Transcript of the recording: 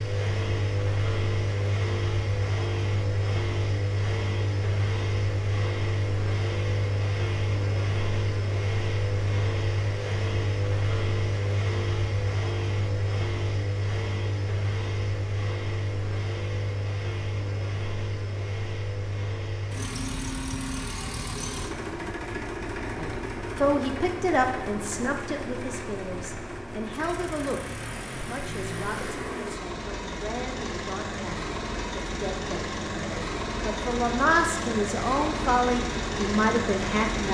So he picked it up and snuffed it with his fingers and held it aloof, much as rabbits push when he ran in the dark path with dead folk. But for Lammasque, in his own folly, he might have been half